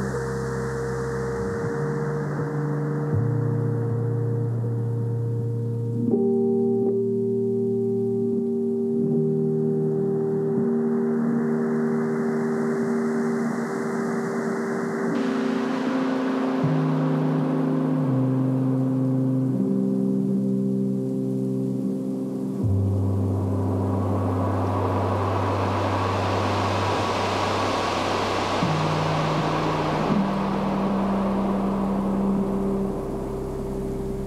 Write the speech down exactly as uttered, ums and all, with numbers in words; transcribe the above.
(no speech)